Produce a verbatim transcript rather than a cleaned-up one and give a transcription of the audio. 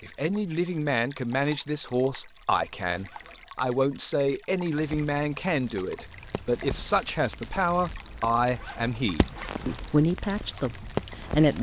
If any living man can manage this horse, I can. I won't say any living man can do it, but if such has the power, I am he." Winnie patched them, and at